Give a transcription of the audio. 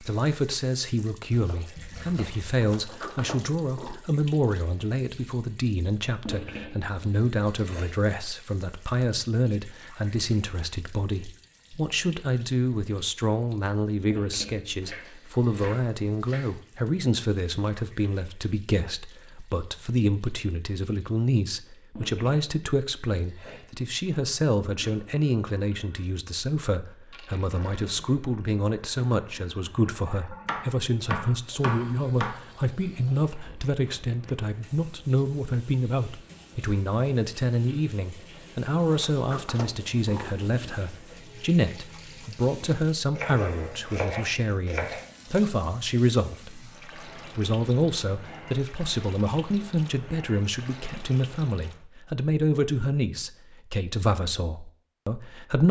Sir Lyford says he will cure me, and if he fails, I shall draw up a memorial and lay it before the Dean and Chapter, and have no doubt of redress from that pious, learned, and disinterested body. What should I do with your strong, manly, vigorous sketches, full of variety and glow? Her reasons for this might have been left to be guessed, but for the importunities of a little niece, which obliged her to explain that if she herself had shown any inclination to use the sofa, her mother might have scrupled being on it so much as was good for her. Ever since I first saw you at Yarmouth, I've been in love to that extent that I've not known what I've been about. Between 9 and 10 in the evening, an hour or so after Mr. Cheesacre had left her, Jeanette brought to her some arrowroot with a little sherry in it. So far she resolving also that if possible the mahogany furnitured bedroom should be kept in the family, and made over to her niece, Kate Vavasor. Had